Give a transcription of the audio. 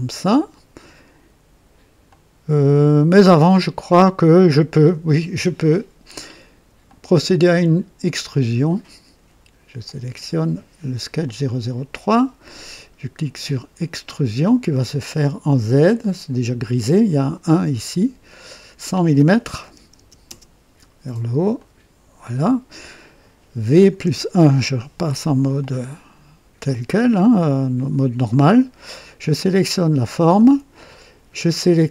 comme ça. Mais avant, je crois que je peux procéder à une extrusion. Je sélectionne le sketch 003, je clique sur extrusion qui va se faire en Z, c'est déjà grisé, il y a un ici, 100 mm vers le haut, voilà. V plus 1, je repasse en mode tel quel, mode normal. Je sélectionne la forme, je sélectionne